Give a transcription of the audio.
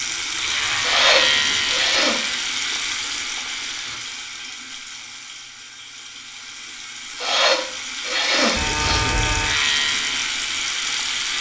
(no speech)